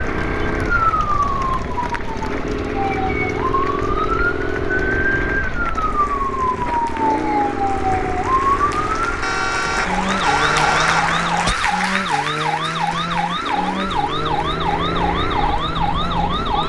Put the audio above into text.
(no speech)